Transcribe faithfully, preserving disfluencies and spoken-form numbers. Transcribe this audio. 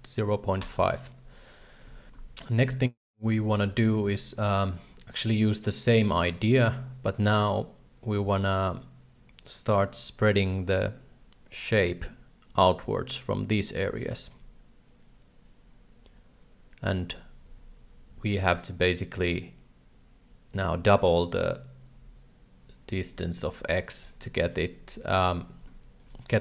zero point five. Next thing we want to do is um, actually use the same idea, but now we want to start spreading the shape outwards from these areas. And we have to basically now double the distance of X to get it um, get